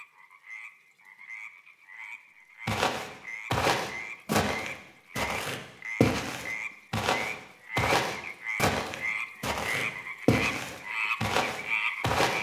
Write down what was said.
(no speech)